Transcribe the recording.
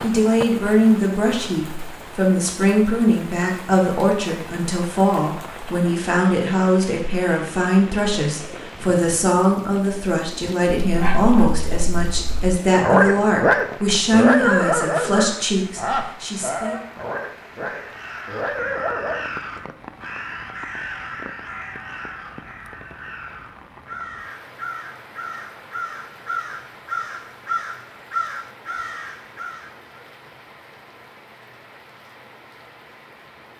He delayed burning the brush heap from the spring pruning back of the orchard until fall, when he found it housed a pair of fine thrushes, for the song of the thrush delighted him almost as much as that of the lark. With shining eyes and flushed cheeks, she sped.